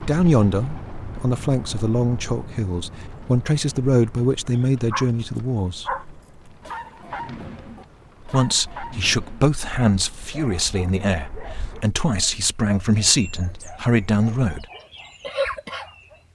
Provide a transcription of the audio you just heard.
Down yonder, on the flanks of the long chalk hills, one traces the road by which they made their journey to the wars. Once he shook both hands furiously in the air, and twice he sprang from his seat and hurried down the road.